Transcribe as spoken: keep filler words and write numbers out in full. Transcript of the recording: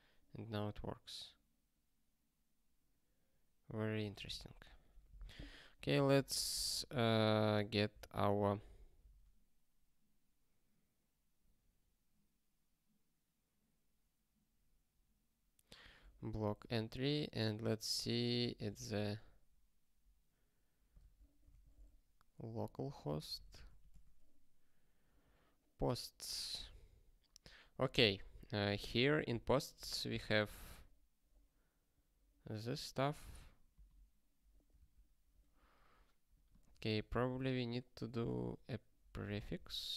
and now it works. Very interesting. Okay, let's uh, get our block entry and let's see it's a localhost posts. Okay, uh, here in posts we have this stuff. Okay, probably we need to do a prefix.